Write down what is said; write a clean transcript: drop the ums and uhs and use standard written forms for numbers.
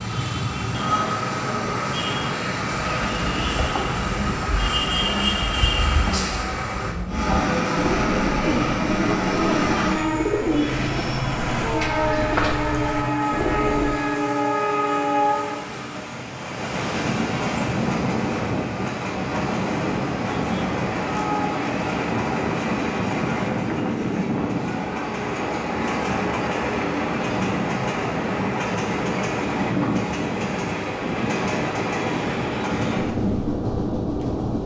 (no speech)